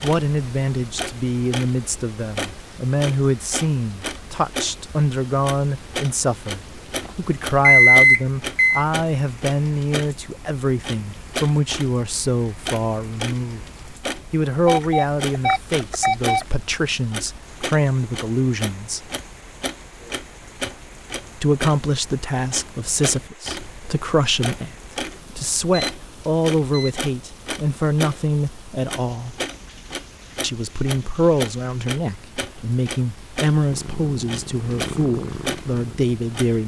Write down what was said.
What an advantage to be in the midst of them, a man who had seen, touched, undergone, and suffered, who could cry aloud to them, "I have been near to everything from which you are so far removed." He would hurl reality in the face of those patricians crammed with illusions. To accomplish the task of Sisyphus, to crush an ant, to sweat all over with hate, and for nothing at all. She was putting pearls around her neck and making amorous poses to her fool, Lord David Dirry